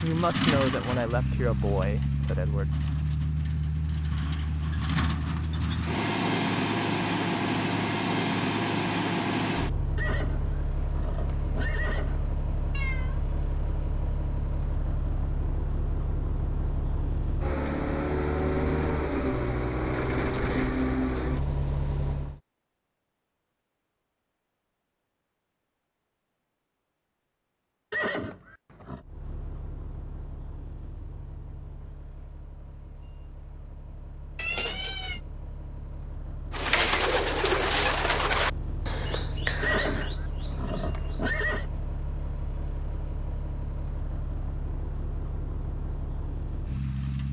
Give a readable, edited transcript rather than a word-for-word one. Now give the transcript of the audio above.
You must know that when I left here a boy, said Edward.